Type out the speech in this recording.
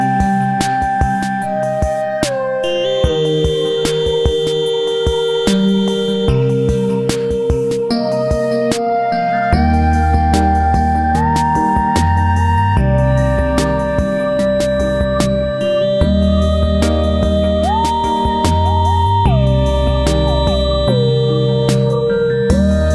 (no speech)